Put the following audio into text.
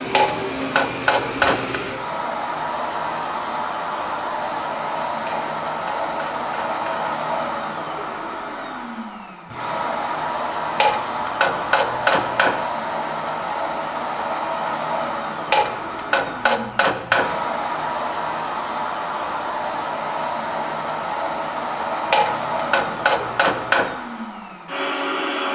(no speech)